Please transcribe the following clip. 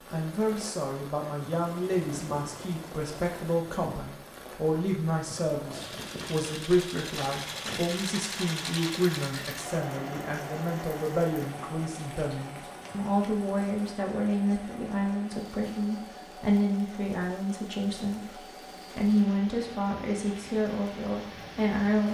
I'm very sorry, but my young ladies must keep respectable company, or leave my service, was the brief reply, for Mrs. King grew grimmer externally as the mental rebellion increased in turning. All the warriors that were in the 3 islands of Britain, and in the 3 islands of Jamestown. And he went as far as Exeter, Orville, and Ireland.